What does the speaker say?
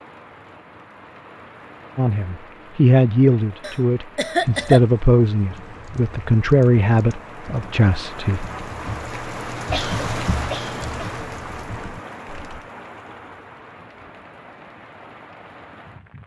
on him. He had yielded to it instead of opposing it, with the contrary habit of chastity.